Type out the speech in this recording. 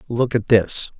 Look at this.